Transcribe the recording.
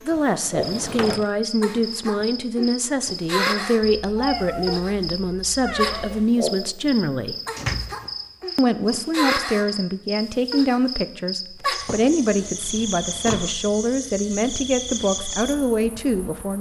The last sentence gave rise in the Duke's mind to the necessity of a very elaborate memorandum on the subject of amusements generally. He went whistling upstairs and began taking down the pictures, but anybody could see by the set of his shoulders that he meant to get the books out of the way too before